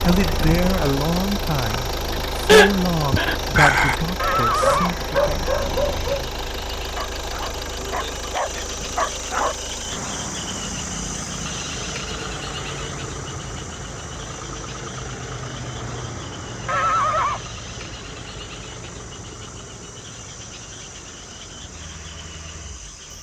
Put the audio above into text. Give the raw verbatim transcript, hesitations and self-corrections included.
I lived there a long time, so long that the doctors seemed to think.